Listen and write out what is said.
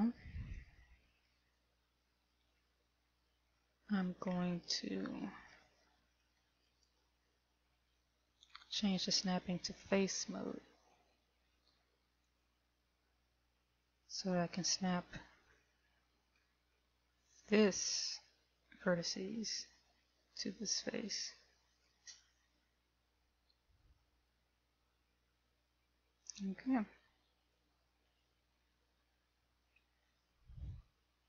I'm going to change the snapping to face mode so that I can snap this vertices to this face. Okay.